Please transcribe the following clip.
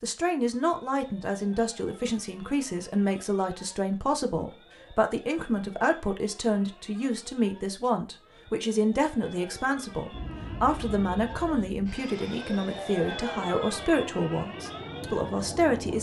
The strain is not lightened as industrial efficiency increases and makes a lighter strain possible, but the increment of output is turned to use to meet this want, which is indefinitely expansible, after the manner commonly imputed in economic theory to higher or spiritual wants. The principle of austerity is